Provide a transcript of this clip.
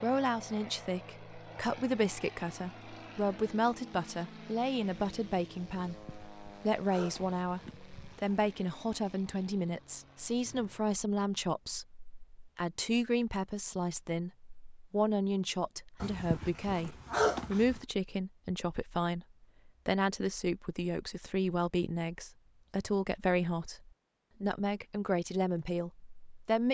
Roll out 1 inch thick, cut with a biscuit cutter, rub with melted butter, lay in a buttered baking pan. Let raise 1 hour, then bake in a hot oven 20 minutes. Season and fry some lamb chops. Add 2 green peppers sliced thin, 1 onion chopped and a herb bouquet. Remove the chicken and chop it fine. Then add to the soup with the yolks of 3 well-beaten eggs. Let all get very hot. Nutmeg and grated lemon peel. Then